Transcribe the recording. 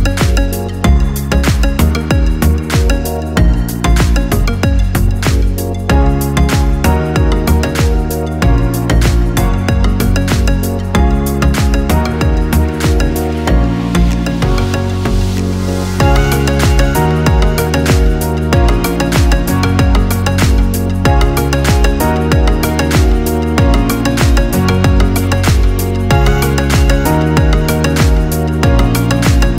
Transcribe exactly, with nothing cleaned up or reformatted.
(no speech)